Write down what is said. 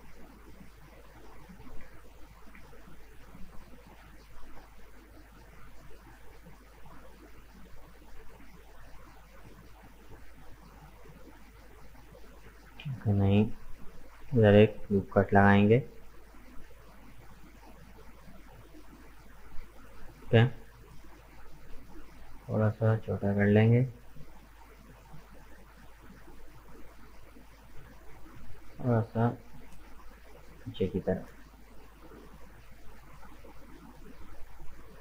नहीं, इधर एक लूप कट लगाएंगे। ओके, थोड़ा सा छोटा कर लेंगे थोड़ा सा नीचे की तरफ।